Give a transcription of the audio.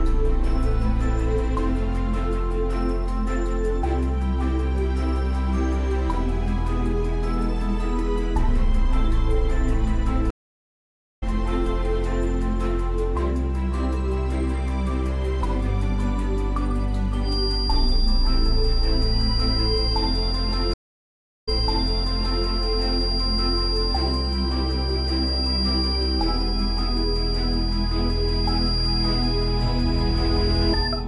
(no speech)